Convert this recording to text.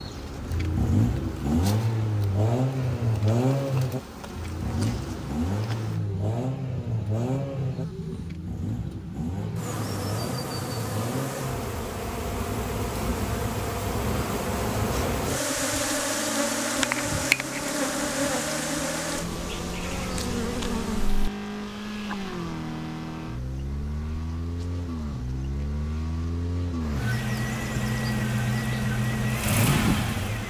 (no speech)